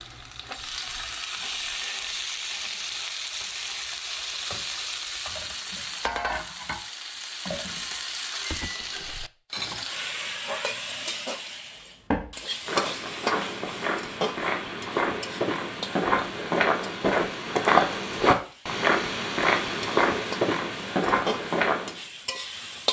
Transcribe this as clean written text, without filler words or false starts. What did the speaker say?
(no speech)